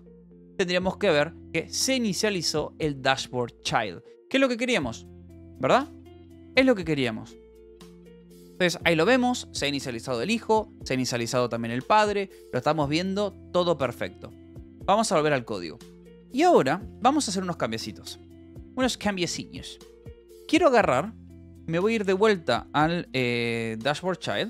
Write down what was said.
tendríamos que ver que se inicializó el dashboard child, que es lo que queríamos, ¿verdad? Es lo que queríamos. Entonces ahí lo vemos, se ha inicializado el hijo, se ha inicializado también el padre, lo estamos viendo todo perfecto. Vamos a volver al código. Y ahora vamos a hacer unos cambiecitos. Unos cambiecillos. Quiero agarrar, me voy a ir de vuelta al dashboard child.